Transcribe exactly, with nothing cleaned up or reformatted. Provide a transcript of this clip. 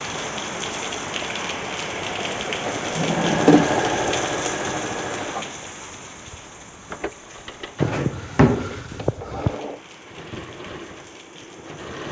(no speech)